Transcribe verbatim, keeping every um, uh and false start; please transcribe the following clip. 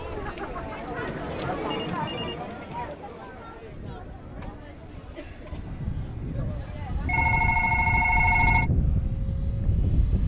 (no speech)